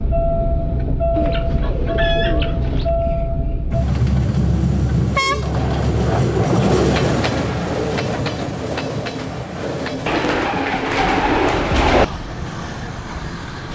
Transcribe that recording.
(no speech)